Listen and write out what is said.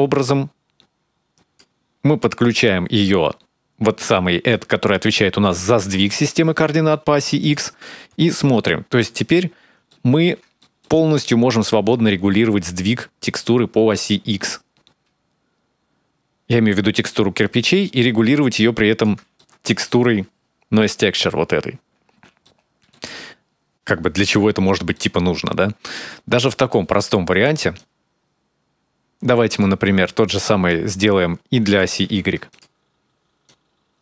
образом мы подключаем ее, вот самый add, который отвечает у нас за сдвиг системы координат по оси X, и смотрим. То есть теперь мы полностью можем свободно регулировать сдвиг текстуры по оси X. Я имею в виду текстуру кирпичей и регулировать ее при этом текстурой Noise Texture вот этой. Как бы для чего это может быть типа нужно, да? Даже в таком простом варианте давайте мы, например, тот же самый сделаем и для оси Y.